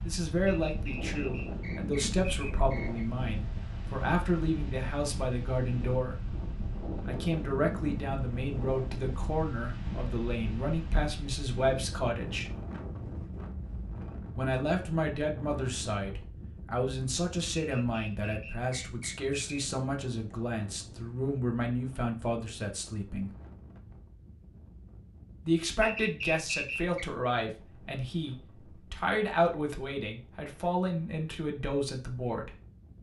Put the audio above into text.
This is very likely true, and those steps were probably mine, for after leaving the house by the garden door, I came directly down the main road to the corner of the lane, running past Mrs. Webb's cottage. When I left my dead mother's side, I was in such a state of mind that I passed with scarcely so much as a glance the room where my newfound father sat sleeping. The expected guests had failed to arrive, and he, tired out with waiting, had fallen into a doze at the board.